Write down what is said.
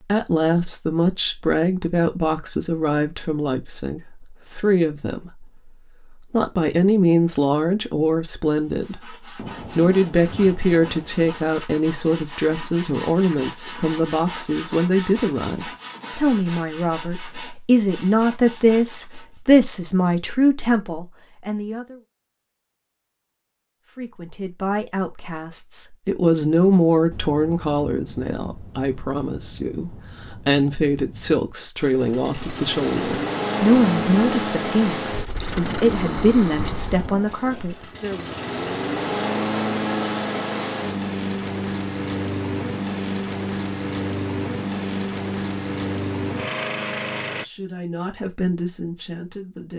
At last the much-bragged-about boxes arrived from Leipzig, 3 of them. Not by any means large or splendid, nor did Becky appear to take out any sort of dresses or ornaments from the boxes when they did arrive. Tell me, my Robert, is it not that this is my true temple, and the other frequented by outcasts? It was no more torn collars now, I promise you, and faded silks trailing off at the shoulder. No one had noticed the phoenix, since it had bidden them to step on the carpet. Should I not have been disenchanted the day